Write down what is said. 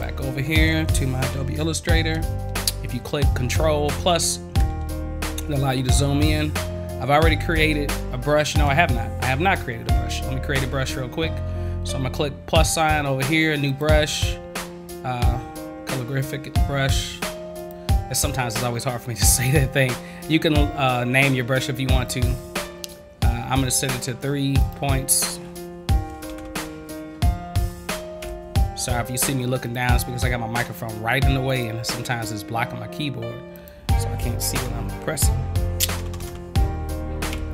Back over here to my Adobe Illustrator. If you click Control plus, it'll allow you to zoom in. I've already created a brush. No, I have not. I have not created a brush. Let me create a brush real quick. So I'm gonna click plus sign over here, new brush, calligraphic brush. And sometimes it's always hard for me to say that thing. You can name your brush if you want to. I'm gonna set it to 3 points. Sorry if you see me looking down, it's because I got my microphone right in the way and sometimes it's blocking my keyboard, so I can't see what I'm pressing.